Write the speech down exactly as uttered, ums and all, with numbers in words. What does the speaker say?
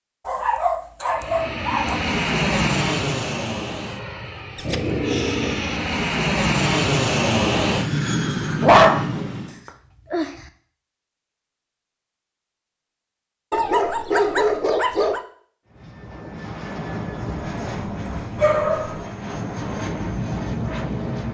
(no speech)